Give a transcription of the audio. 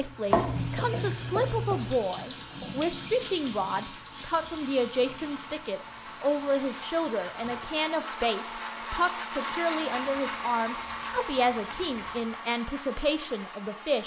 Safely comes a slip of a boy with fishing rod cut from the adjacent thicket over his shoulder and a can of bait tucked securely under his arm, happy as a king in anticipation of the fish